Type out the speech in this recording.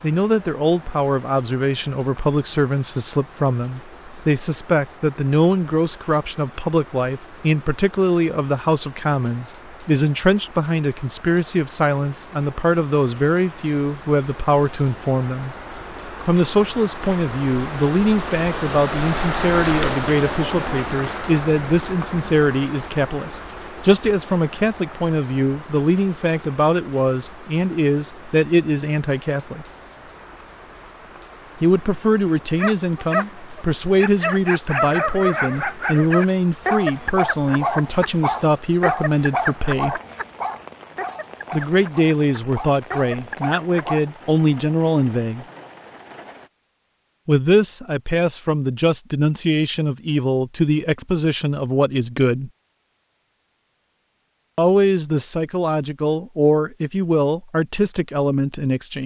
They know that their old power of observation over public servants has slipped from them. They suspect that the known gross corruption of public life, and particularly of the House of Commons, is entrenched behind a conspiracy of silence on the part of those very few who have the power to inform them. From the socialist point of view, the leading fact about the insincerity of the great official papers is that this insincerity is capitalist. Just as from a Catholic point of view, the leading fact about it was, and is, that it is anti-Catholic. He would prefer to retain his income, persuade his readers to buy poison, and remain free, personally, from touching the stuff he recommended for pay. The great dailies were thought grey, not wicked, only general and vague. With this, I pass from the just denunciation of evil to the exposition of what is good. Always the psychological, or, if you will, artistic element in exchange.